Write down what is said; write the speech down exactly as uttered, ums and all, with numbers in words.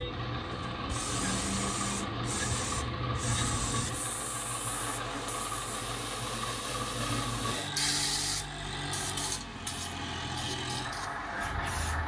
(no speech)